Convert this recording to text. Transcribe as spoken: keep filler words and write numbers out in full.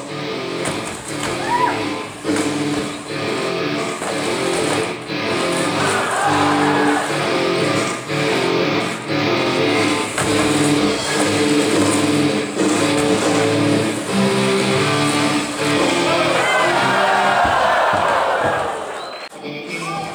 (no speech)